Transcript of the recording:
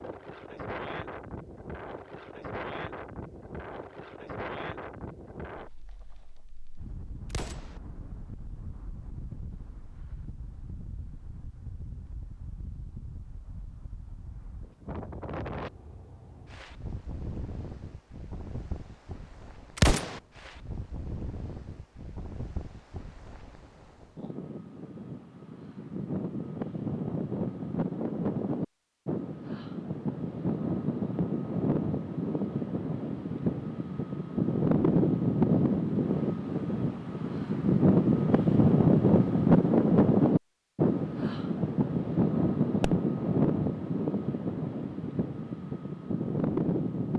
(no speech)